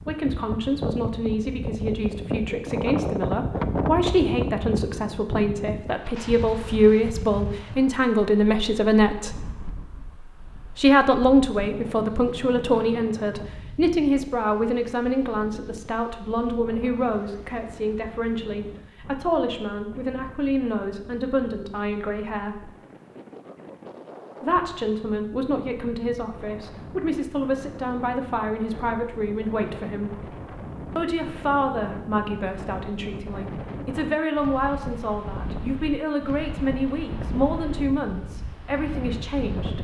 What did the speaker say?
Wickham's conscience was not uneasy because he had used a few tricks against the miller. Why should he hate that unsuccessful plaintiff, that pitiable, furious bull, entangled in the meshes of a net? She had not long to wait before the punctual attorney entered, knitting his brow with an examining glance at the stout, blonde woman who rose, curtsying deferentially, a tallish man with an aquiline nose and abundant iron-grey hair. That gentleman was not yet come to his office. Would Mrs. Tulliver sit down by the fire in his private room and wait for him? "Oh dear father," Maggie burst out entreatingly, "it's a very long while since all that. You've been ill a great many weeks, more than 2 months. Everything is changed.